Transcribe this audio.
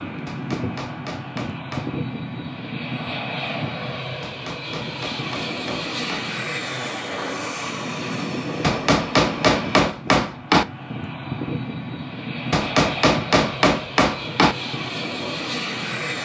(no speech)